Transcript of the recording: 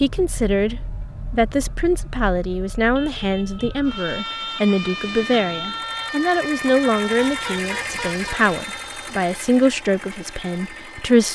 He considered that this principality was now in the hands of the Emperor and the Duke of Bavaria, and that it was no longer in the King of Spain's power, by a single stroke of his pen, to